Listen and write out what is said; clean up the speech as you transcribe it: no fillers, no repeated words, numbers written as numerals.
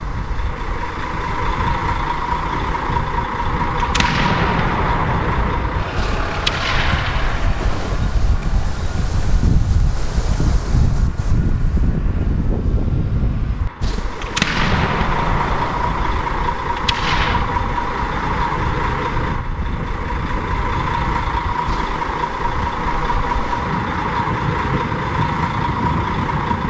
(no speech)